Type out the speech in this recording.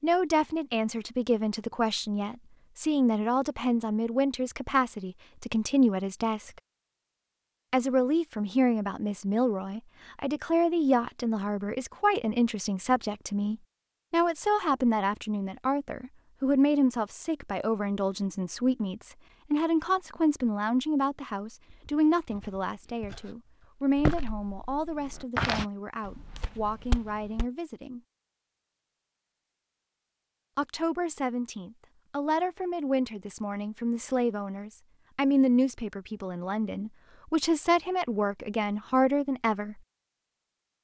No definite answer to be given to the question yet, seeing that it all depends on Midwinter's capacity to continue at his desk. As a relief from hearing about Miss Milroy, I declare the yacht in the harbor is quite an interesting subject to me. Now it so happened that afternoon that Arthur, who had made himself sick by overindulgence in sweetmeats, and had in consequence been lounging about the house, doing nothing for the last day or two, remained at home while all the rest of the family were out, walking, riding, or visiting. October 17th. A letter for Midwinter this morning from the slave owners, the newspaper people in London, which has set him at work again harder than ever.